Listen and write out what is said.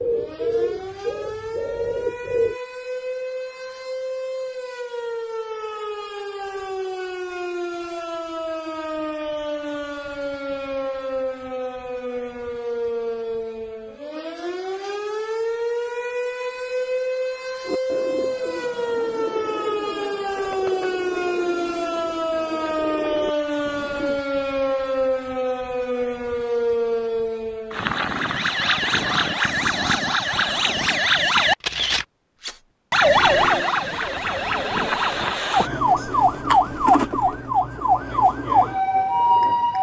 (no speech)